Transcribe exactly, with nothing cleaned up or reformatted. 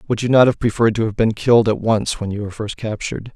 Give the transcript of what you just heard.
Would you not have preferred to have been killed at once when you were first captured?